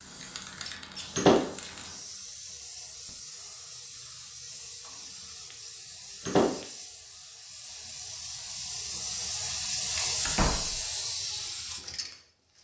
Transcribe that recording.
(no speech)